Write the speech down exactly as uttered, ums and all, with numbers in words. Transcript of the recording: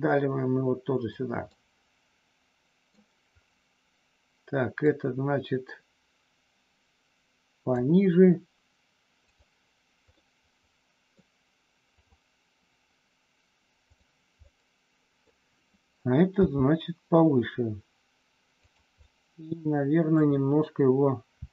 вдаливаем его тоже сюда. Так, это значит пониже. А это значит повыше. И, наверное, немножко его